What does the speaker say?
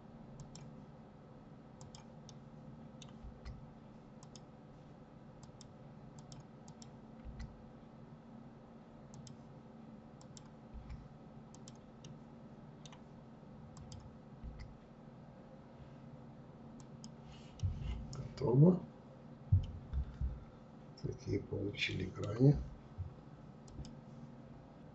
Готово. Такие получили грани.